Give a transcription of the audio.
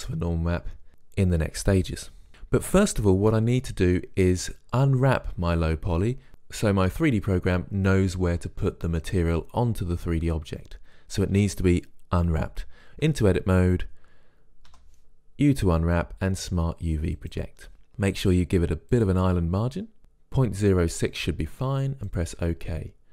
to a normal map in the next stages. But first of all, what I need to do is unwrap my low poly so my 3D program knows where to put the material onto the 3D object. So it needs to be unwrapped. Into edit mode, U to unwrap, and Smart UV project. Make sure you give it a bit of an island margin. 0.06 should be fine, and press OK.